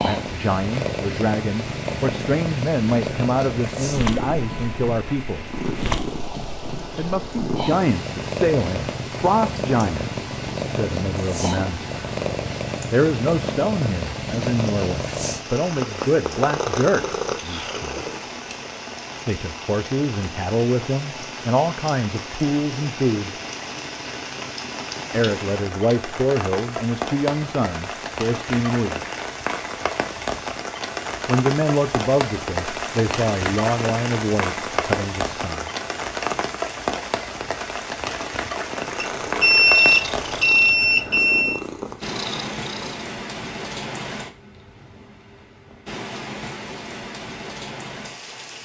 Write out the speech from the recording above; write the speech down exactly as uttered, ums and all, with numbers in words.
giant or dragon, or strange men might come out of this inland ice and kill our people. "It must be giants sailing, frost giants," said another of the men. "There is no stone here, as in Norway, but only good black dirt," these said. They took horses and cattle with them, and all kinds of tools and food. Eric led his wife Thorhild and his two young sons, Thorstein and Ulf. When the men looked above the cliff, they saw a long line of white cutting the sky.